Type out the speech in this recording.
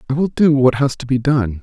I will do what has to be done.